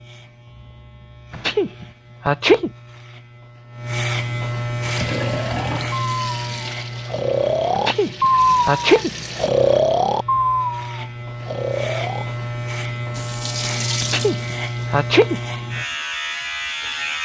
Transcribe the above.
Achoo! Achoo! Achoo!